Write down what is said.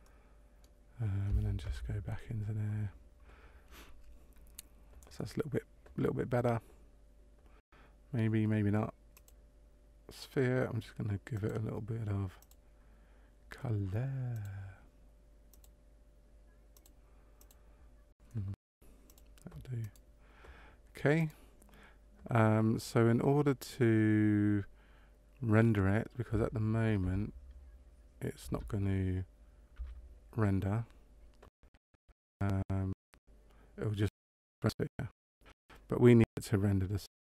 and then just go back into there. So that's a little bit better. Maybe not. Sphere, I'm just going to give it a little bit of colour. That'll do. Okay. So in order to render it, because at the moment it's not going to render, it will just render it, but we need it to render the